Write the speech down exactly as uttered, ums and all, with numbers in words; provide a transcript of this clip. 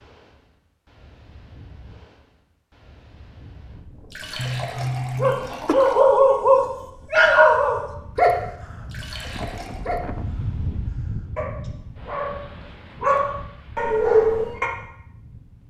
(no speech)